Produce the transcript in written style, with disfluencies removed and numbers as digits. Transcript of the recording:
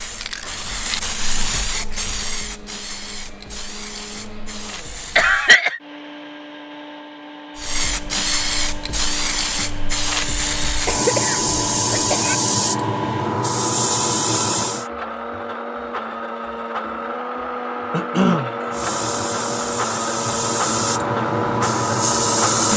(no speech)